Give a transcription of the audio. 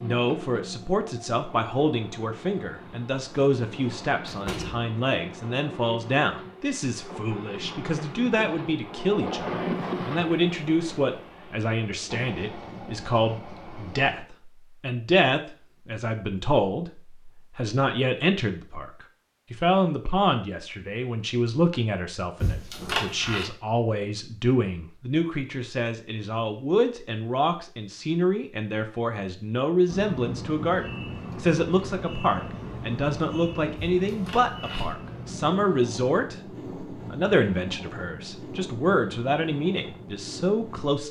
No, for it supports itself by holding to her finger, and thus goes a few steps on its hind legs, and then falls down. This is foolish, because to do that would be to kill each other, and that would introduce what, as I understand it, is called death. And death, as I've been told, has not yet entered the park. She fell in the pond yesterday when she was looking at herself in it, which she is always doing. The new creature says it is all woods and rocks and scenery and therefore has no resemblance to a garden. It says it looks like a park and does not look like anything but a park. Summer resort? Another invention of hers. Just words without any meaning. It is so close